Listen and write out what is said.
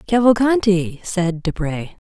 Cavalcanti, said Debray.